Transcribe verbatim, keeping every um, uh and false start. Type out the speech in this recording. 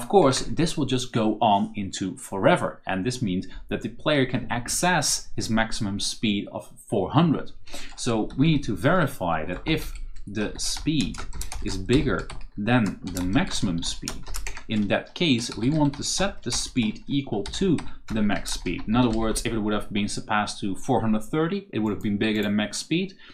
Of course, this will just go on into forever, and this means that the player can access his maximum speed of four hundred. So we need to verify that if the speed is bigger than the maximum speed, in that case we want to set the speed equal to the max speed. In other words, if it would have been surpassed to four hundred thirty, it would have been bigger than max speed.